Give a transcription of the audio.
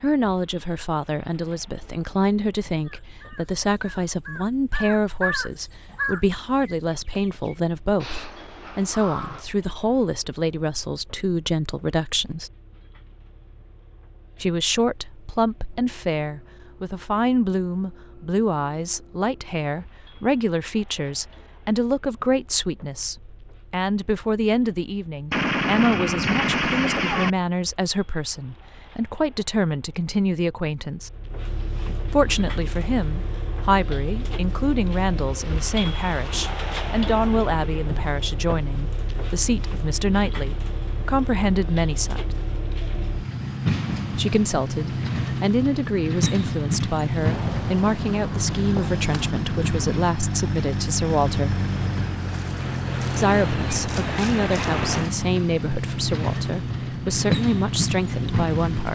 Her knowledge of her father and Elizabeth inclined her to think that the sacrifice of one pair of horses would be hardly less painful than of both, and so on through the whole list of Lady Russell's too gentle reductions. She was short, plump, and fair, with a fine bloom, blue eyes, light hair, regular features, and a look of great sweetness; and before the end of the evening Emma was as much pleased with her manners as her person, and quite determined to continue the acquaintance. Fortunately for him, Highbury, including Randalls in the same parish, and Donwell Abbey in the parish adjoining, the seat of Mr. Knightley, comprehended many sight. She consulted, and in a degree was influenced by her in marking out the scheme of retrenchment which was at last submitted to Sir Walter. Desirableness of any other house in the same neighbourhood for Sir Walter was certainly much strengthened by one part.